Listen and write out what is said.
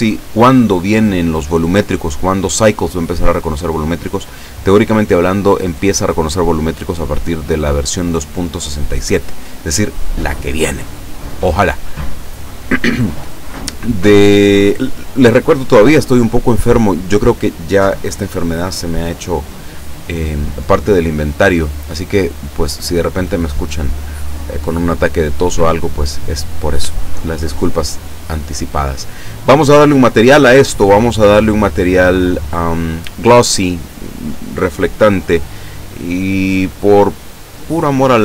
si cuando vienen los volumétricos, cuando Cycles va a empezar a reconocer volumétricos, teóricamente hablando empieza a reconocer volumétricos a partir de la versión 2.67, es decir, la que viene. Ojalá. Les recuerdo, todavía estoy un poco enfermo. Yo creo que ya esta enfermedad se me ha hecho parte del inventario, así que pues si de repente me escuchan con un ataque de tos o algo, pues es por eso. Las disculpas anticipadas. Vamos a darle un material a esto, vamos a darle un material glossy, reflectante, y por puro amor al